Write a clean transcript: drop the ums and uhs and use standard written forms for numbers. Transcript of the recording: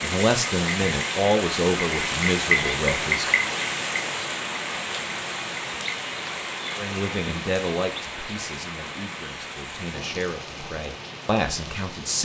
In less than a minute, all was over with the miserable wretches, tearing living and dead alike to pieces in their eagerness to obtain a share of the prey. Glass and counted